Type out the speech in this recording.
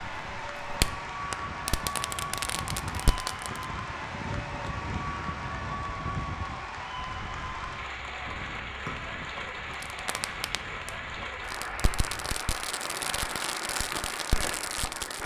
(no speech)